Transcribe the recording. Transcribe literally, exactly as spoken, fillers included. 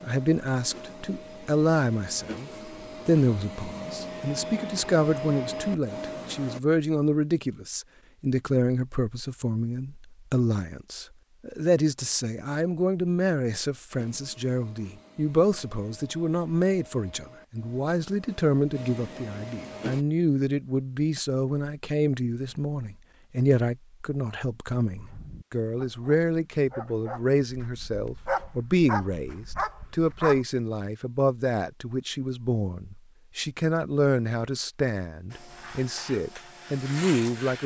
I had been asked to ally myself." Then there was a pause, and the speaker discovered when it was too late that she was verging on the ridiculous in declaring her purpose of forming an alliance. "That is to say, I am going to marry Sir Francis Geraldine. You both supposed that you were not made for each other, and wisely determined to give up the idea. I knew that it would be so when I came to you this morning, and yet I could not help coming." A girl is rarely capable of raising herself, or being raised, to a place in life above that to which she was born. She cannot learn how to stand and sit and move like